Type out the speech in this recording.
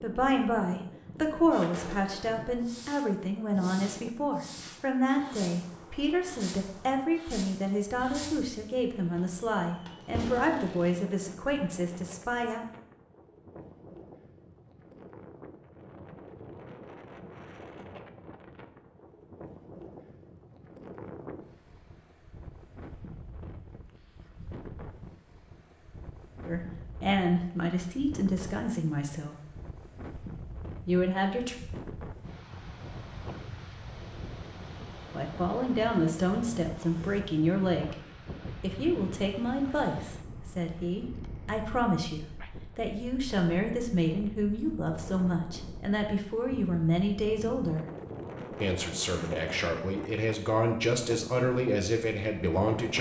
But by and by the quarrel was patched up, and everything went on as before. From that day Peter saved up every penny that his daughter Lucia gave him on the sly, and bribed the boys of his acquaintances to spy out and my deceit in disguising myself. You would have your by falling down the stone steps and breaking your leg. If you will take my advice, said he, I promise you that you shall marry this maiden whom you love so much, and that before you are many days older, answered Servadac sharply, it has gone just as utterly as if it had belonged to